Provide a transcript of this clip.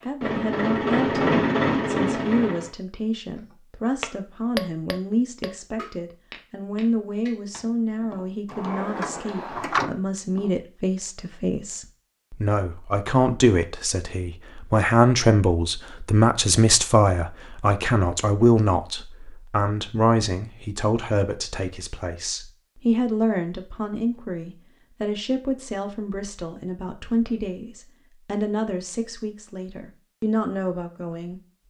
Heaven had not yet, since here was temptation thrust upon him when least expected, and when the way was so narrow he could not escape, but must meet it face to face. "No, I can't do it," said he. "My hand trembles, the match has missed fire. I cannot, I will not." And, rising, he told Herbert to take his place. He had learned, upon inquiry, that a ship would sail from Bristol in about 20 days, and another 6 weeks later. He did not know about going.